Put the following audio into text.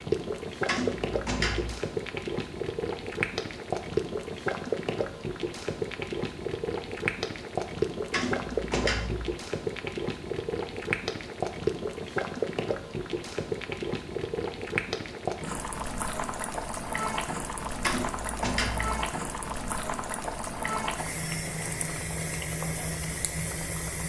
(no speech)